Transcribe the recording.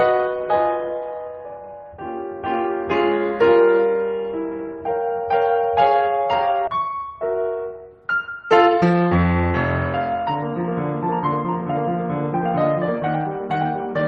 (no speech)